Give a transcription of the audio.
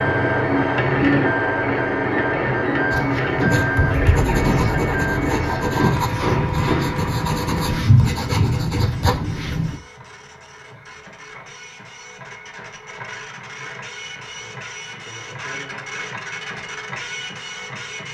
(no speech)